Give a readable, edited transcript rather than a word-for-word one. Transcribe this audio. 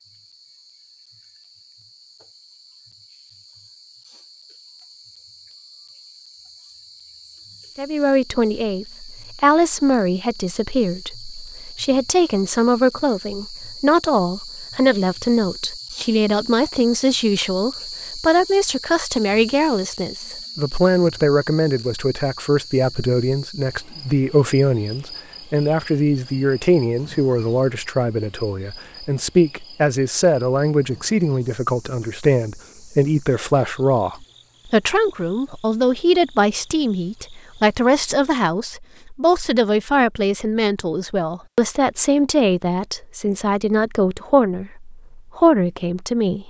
February 28th. Alice Murray had disappeared. She had taken some of her clothing, not all, and had left a note. She laid out my things as usual, but I missed her customary garrulousness. The plan which they recommended was to attack first the Apododians, next the Ophionians, and after these the Eurytanians, who are the largest tribe in Aetolia, and speak, as is said, a language exceedingly difficult to understand, and eat their flesh raw. The trunk room, although heated by steam heat, like the rest of the house, boasted of a fireplace and mantel as well. It was that same day that, since I did not go to Horner came to me.